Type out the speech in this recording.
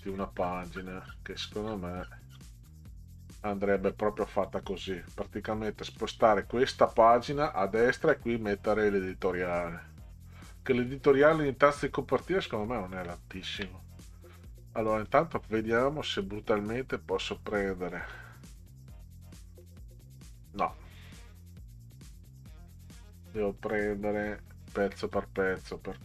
più una pagina che secondo me andrebbe proprio fatta così, praticamente spostare questa pagina a destra e qui mettere l'editoriale, che l'editoriale in tazza di copertina secondo me non è altissimo. Allora intanto vediamo se brutalmente posso prendere, no, devo prendere pezzo per pezzo, per